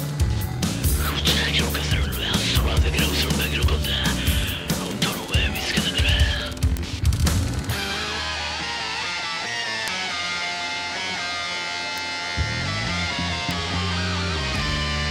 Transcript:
(no speech)